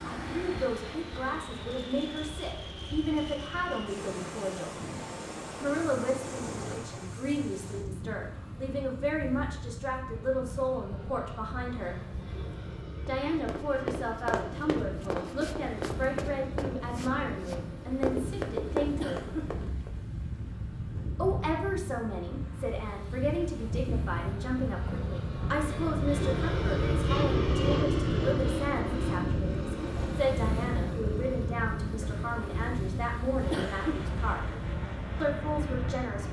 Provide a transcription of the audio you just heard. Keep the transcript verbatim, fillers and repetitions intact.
Fear of those thick grasses would have made her sick, even if it had only been cordial. Marilla whispered in the kitchen, grievously disturbed, leaving a very much distracted little soul on the porch behind her. Diana poured herself out a tumblerful, looked at its bright red hue admiringly, and then sipped it daintily. "Oh, ever so many," said Anne, forgetting to be dignified and jumping up quickly. "I suppose Mister Cuthbert is hauling potatoes to the Lily Sands this afternoon," said Diana, who had ridden down to Mister Harmon Andrews that morning in Matthew's car. Tumblerfuls were generous